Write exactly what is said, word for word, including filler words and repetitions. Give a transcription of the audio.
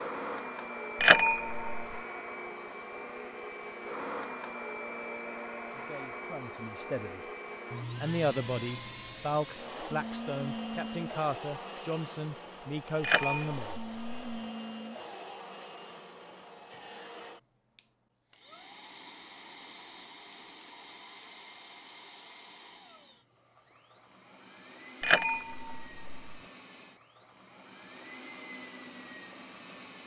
gaze clung to me steadily, and the other bodies, Balk, Blackstone, Captain Carter, Johnson, Nico flung them all.